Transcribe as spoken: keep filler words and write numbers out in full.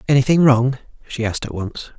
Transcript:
Anything wrong? She asked at once.